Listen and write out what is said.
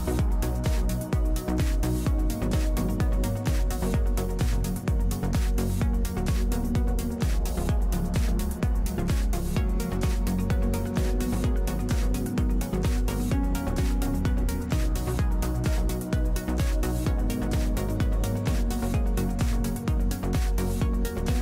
(no speech)